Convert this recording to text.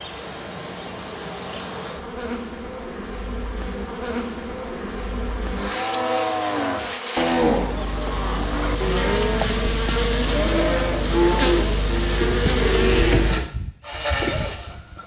(no speech)